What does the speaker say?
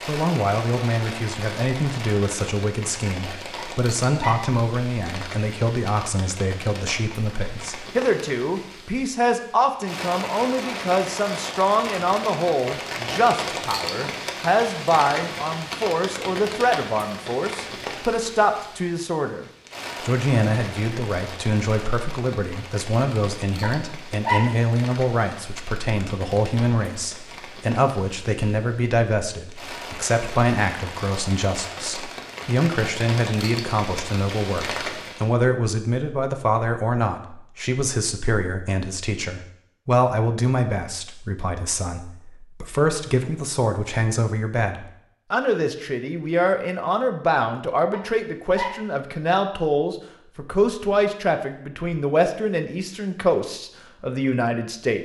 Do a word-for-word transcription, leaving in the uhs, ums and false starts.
For a long while, the old man refused to have anything to do with such a wicked scheme, but his son talked him over in the end, and they killed the oxen as they had killed the sheep and the pigs. Hitherto, peace has often come only because some strong and on the whole just power has, by armed force or the threat of armed force, put a stop to disorder. Georgiana had viewed the right to enjoy perfect liberty as one of those inherent and inalienable rights which pertain to the whole human race, and of which they can never be divested, except by an act of gross injustice. The young Christian had indeed accomplished a noble work, and whether it was admitted by the father or not, she was his superior and his teacher. "Well, I will do my best," replied his son. "But first give me the sword which hangs over your bed." Under this treaty, we are in honor bound to arbitrate the question of canal tolls for coastwise traffic between the western and eastern coasts of the United States.